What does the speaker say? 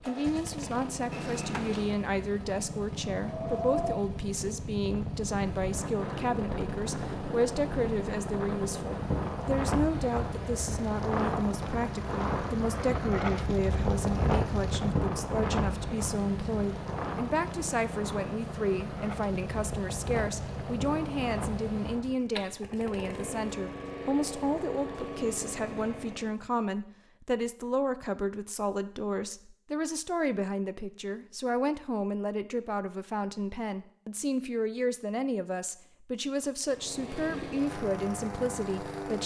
Convenience was not sacrificed to beauty in either desk or chair, for both the old pieces, being designed by skilled cabinet makers, were as decorative as they were useful. There is no doubt that this is not only the most practical, the most decorative way of housing any collection of books large enough to be so employed. And back to ciphers went we three, and finding customers scarce, we joined hands and did an Indian dance with Millie in the center. Almost all the old bookcases had one feature in common, that is the lower cupboard with solid doors. There was a story behind the picture, so I went home and let it drip out of a fountain pen. I'd seen fewer years than any of us, but she was of such superb youthhood and simplicity that